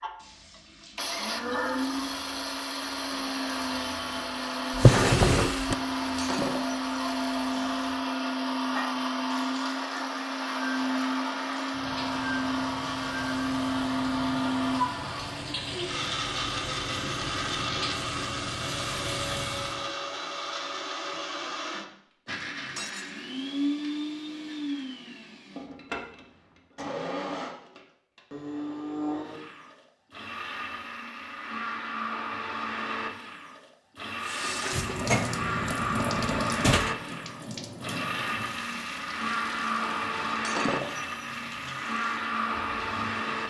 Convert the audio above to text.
(no speech)